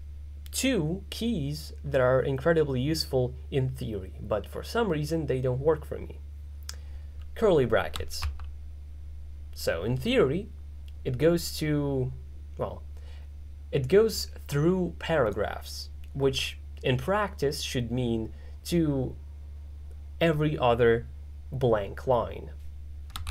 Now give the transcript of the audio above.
2 keys that are incredibly useful in theory, but for some reason they don't work for me. Curly brackets. So in theory, it goes to, well, it goes through paragraphs, which in practice should mean to every other blank line.